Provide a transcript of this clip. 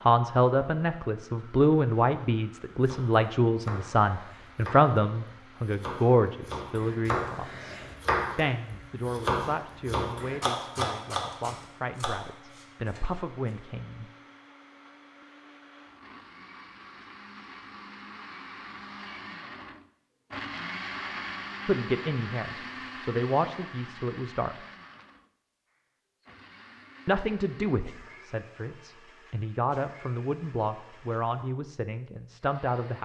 Hans held up a necklace of blue and white beads that glistened like jewels in the sun. In front of them hung a gorgeous filigree cross. Bang! The door was slapped to and away they scurried like a flock of frightened rabbits. Then a puff of wind came. Couldn't get any ahead, so they watched the geese till it was dark. "Nothing to do with it," said Fritz, and he got up from the wooden block whereon he was sitting and stumped out of the house.